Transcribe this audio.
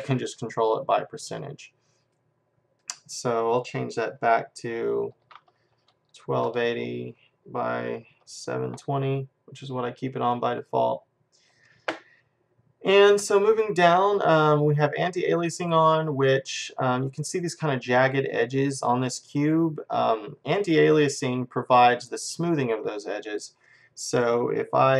I can just control it by percentage. So I'll change that back to 1280 by 720, which is what I keep it on by default. And so moving down, we have anti-aliasing on, which you can see these kind of jagged edges on this cube. Anti-aliasing provides the smoothing of those edges. So if I